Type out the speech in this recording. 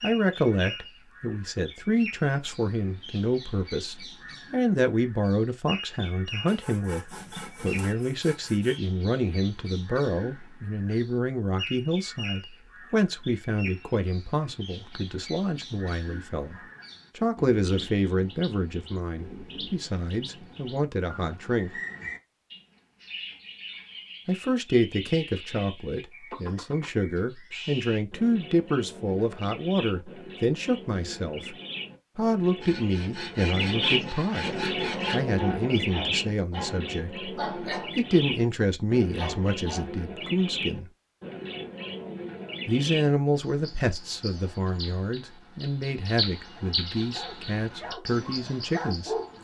I recollect that we set 3 traps for him to no purpose, and that we borrowed a foxhound to hunt him with, but merely succeeded in running him to the burrow in a neighboring rocky hillside, whence we found it quite impossible to dislodge the wily fellow. Chocolate is a favorite beverage of mine. Besides, I wanted a hot drink. I first ate the cake of chocolate, then some sugar, and drank 2 dippers full of hot water, then shook myself. Pod looked at me, and I looked at Pod. I hadn't anything to say on the subject. It didn't interest me as much as it did Coonskin. These animals were the pests of the farmyards, and made havoc with the geese, cats, turkeys, and chickens.